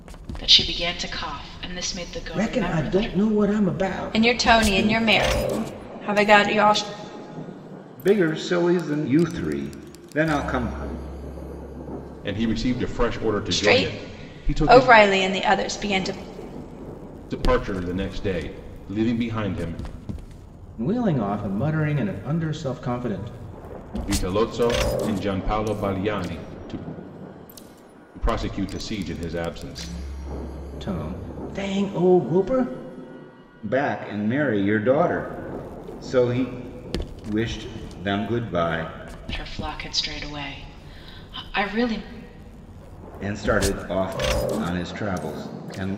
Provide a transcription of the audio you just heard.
But she began to cough, and this made the girl reckon I don't know what I'm about. And you're Tony, and you're Mary. Have I got you all? Bigger sillies than you three. Then I'll come home. And he received a fresh order to join it. He took O'Reilly and the others began to departure the next day, leaving behind him, wheeling off and muttering in an under self-confident Vitellozzo and Gianpaolo Bagliani to prosecute the siege in his absence. Tone, dang old Roper. Back and marry your daughter. So he wished them goodbye. Her flock had strayed away. And started off on his travels. And